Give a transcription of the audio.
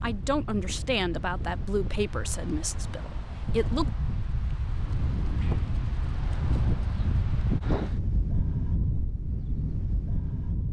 I don't understand about that blue paper, said Mrs. Bill. It looked...